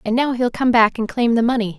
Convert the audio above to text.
and now he'll come back and claim the money.